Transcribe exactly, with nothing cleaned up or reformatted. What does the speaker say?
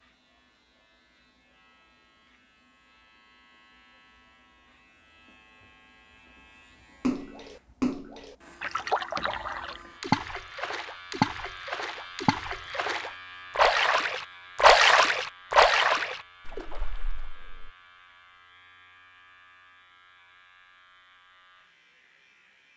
(no speech)